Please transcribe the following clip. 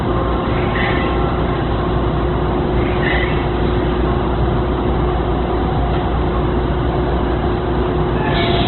(no speech)